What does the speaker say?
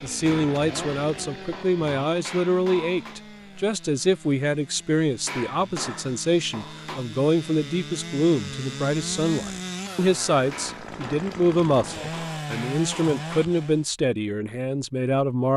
The ceiling lights went out so quickly my eyes literally ached, just as if we had experienced the opposite sensation of going from the deepest gloom to the brightest sunlight. In his sights, he didn't move a muscle, and the instrument couldn't have been steadier in hands made out of marble.